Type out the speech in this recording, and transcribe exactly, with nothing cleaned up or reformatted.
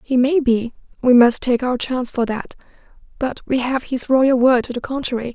He may be. We must take our chance for that. But we have his royal word to the contrary.